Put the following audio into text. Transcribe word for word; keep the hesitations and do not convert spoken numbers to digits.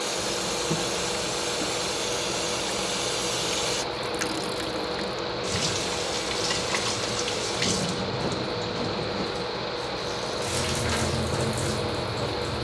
(no speech)